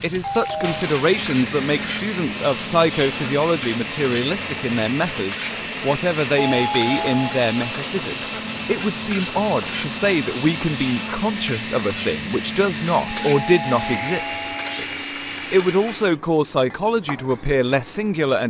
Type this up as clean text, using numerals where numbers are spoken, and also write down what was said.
It is such considerations that make students of psychophysiology materialistic in their methods, whatever they may be in their metaphysics. It would seem odd to say that we can be conscious of a thing which does not or did not exist. It would also cause psychology to appear less singular and